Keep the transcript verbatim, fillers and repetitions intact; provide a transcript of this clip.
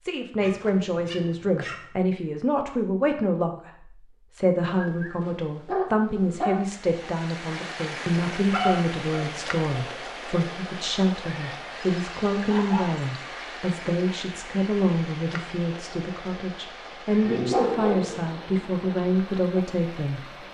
See if Nace Grimshaw is in his room, and if he is not, we will wait no longer," said the hungry Commodore, thumping his heavy stick down upon the floor. Nothing formidable in store, for he could shelter her with his cloak and umbrella, as they should scud along over the fields to the cottage, and reach the fireside before the rain could overtake them.